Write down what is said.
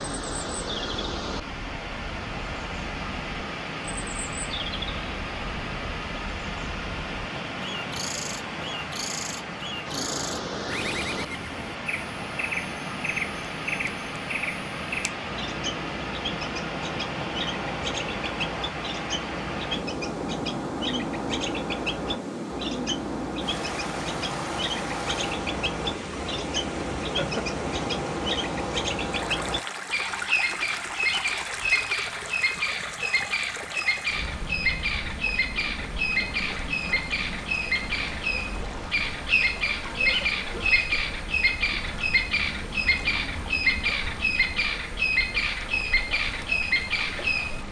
(no speech)